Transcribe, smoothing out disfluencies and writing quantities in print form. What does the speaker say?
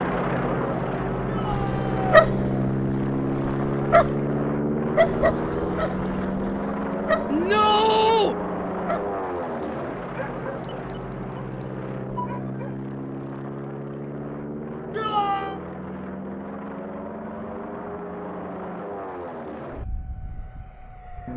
No!